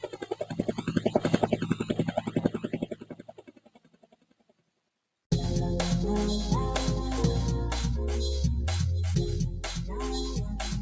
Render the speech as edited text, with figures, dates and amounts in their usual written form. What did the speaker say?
(no speech)